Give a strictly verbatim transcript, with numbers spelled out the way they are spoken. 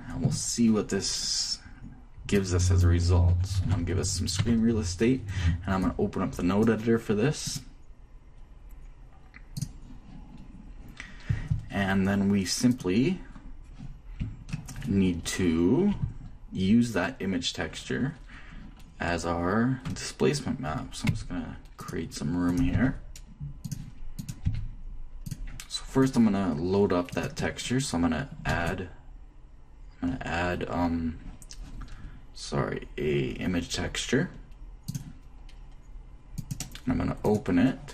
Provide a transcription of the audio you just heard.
And we'll see what this gives us as a result. So I'm going to give us some screen real estate, and I'm going to open up the node editor for this. And then we simply need to use that image texture as our displacement map. So I'm just going to create some room here. So first I'm going to load up that texture. So I'm going to add, I'm going to add, um, sorry, a image texture. I'm going to open it.